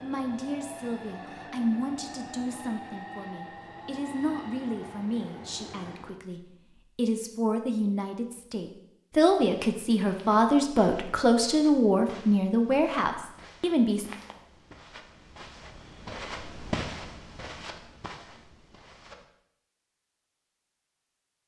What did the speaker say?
My dear Sylvia, I want you to do something for me. It is not really for me, she added quickly. It is for the United States. Sylvia could see her father's boat close to the wharf near the warehouse. Even